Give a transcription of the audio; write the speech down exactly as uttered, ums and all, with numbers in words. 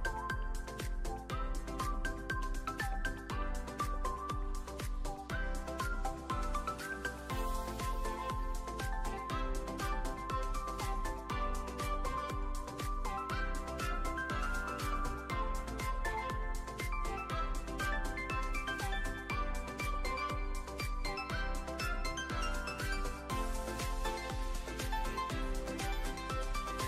(no speech)